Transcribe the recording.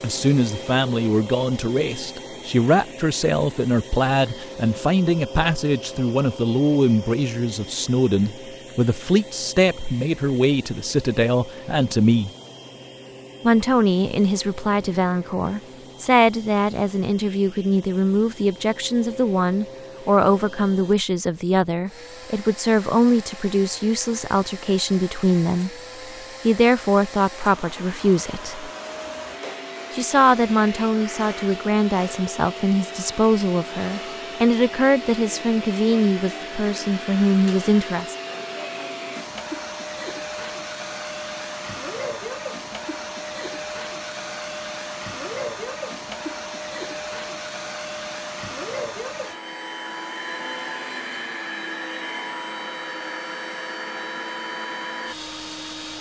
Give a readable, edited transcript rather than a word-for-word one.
As soon as the family were gone to rest, she wrapped herself in her plaid, and finding a passage through one of the low embrasures of Snowdon, with a fleet step made her way to the citadel and to me. Montoni, in his reply to Valancourt, said that as an interview could neither remove the objections of the one or overcome the wishes of the other, it would serve only to produce useless altercation between them. He therefore thought proper to refuse it. She saw that Montoni sought to aggrandize himself in his disposal of her, and it occurred that his friend Cavigni was the person for whom he was interested.